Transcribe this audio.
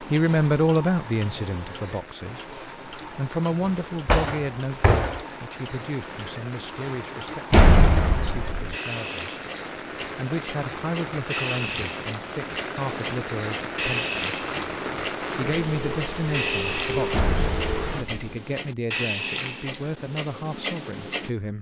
He remembered all about the incident of the boxes, and from a wonderful dog-eared notebook which he produced from some mysterious receptacle in the seat of his trousers, and which had hieroglyphical entries in thick, half-obliterated pencil, he gave me the destination of the boxes, and that if he could get me the address it would be worth another half-sovereign to him.